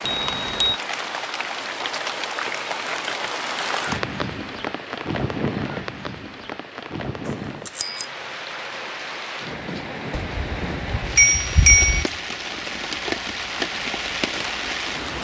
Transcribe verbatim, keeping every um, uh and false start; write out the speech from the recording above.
(no speech)